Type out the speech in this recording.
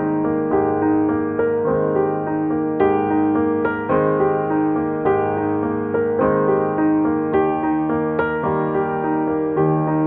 (no speech)